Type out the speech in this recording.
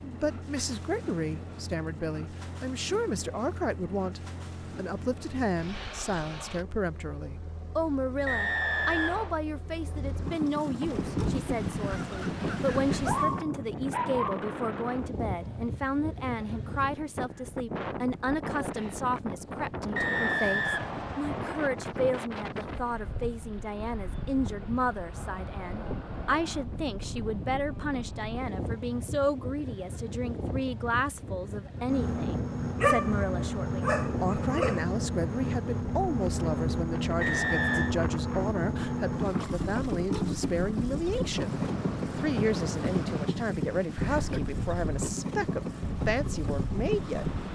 But, Mrs. Gregory, stammered Billy, I'm sure Mr. Arkwright would want... An uplifted hand silenced her peremptorily. Oh, Marilla, I know by your face that it's been no use, she said sorrowfully. But when she slipped into the east gable before going to bed and found that Anne had cried herself to sleep, an unaccustomed softness crept into her face. My courage fails me at the thought of facing Diana's injured mother, sighed Anne. I should think she would better punish Diana for being so greedy as to drink 3 glassfuls of anything, said Marilla shortly. Arkwright and Alice Gregory had been almost lovers when the charges against the judge's honor had plunged the family into despair and humiliation. 3 years isn't any too much time to get ready for housekeeping before having a speck of fancy work made yet.